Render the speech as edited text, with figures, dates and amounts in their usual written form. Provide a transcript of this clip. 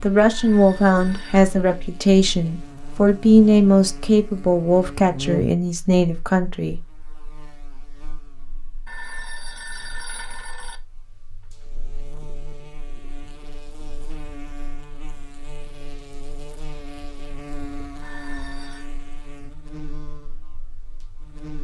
The Russian wolfhound has a reputation for being a most capable wolf catcher in his native country.